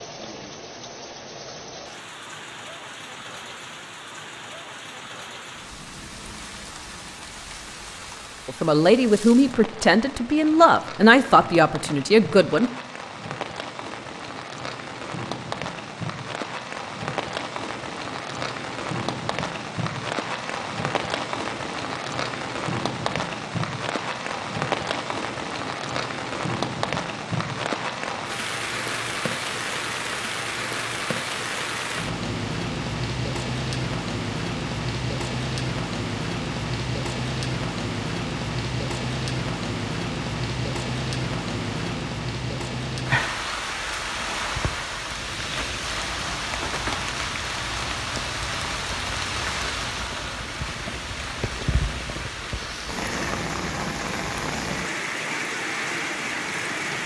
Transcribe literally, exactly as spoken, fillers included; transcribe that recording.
From a lady with whom he pretended to be in love, and I thought the opportunity a good one.